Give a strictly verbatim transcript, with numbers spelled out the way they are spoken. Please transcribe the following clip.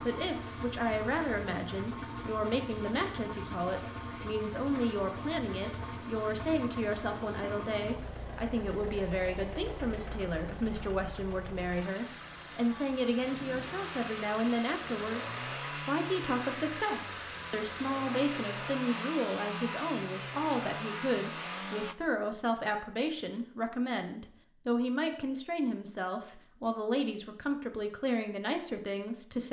But if, which I rather imagine, your making the match, as you call it, means only your planning it, your saying to yourself one idle day, I think it would be a very good thing for Miss Taylor if Mister Weston were to marry her, and saying it again to yourself every now and then afterwards, why do you talk of success? Their small basin of thin gruel as his own was all that he could, with thorough self-approbation, recommend, though he might constrain himself, while the ladies were comfortably clearing the nicer things, to say